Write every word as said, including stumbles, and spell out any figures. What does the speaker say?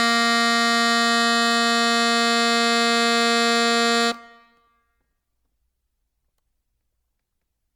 (no speech)